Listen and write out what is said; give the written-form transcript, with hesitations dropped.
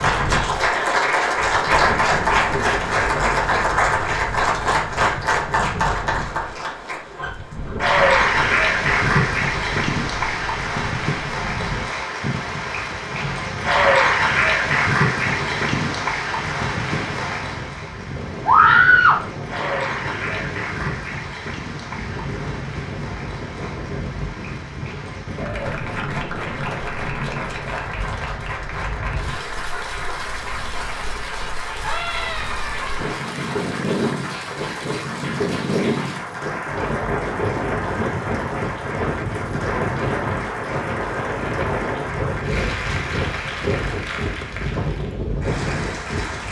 (no speech)